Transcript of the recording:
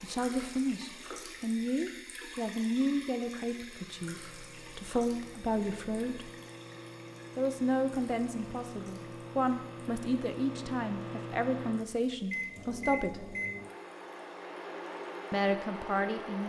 Child is finished, and you have a new yellow handkerchief to fold about your throat. There is no condensing possible. One must either each time have every conversation or stop it. American party in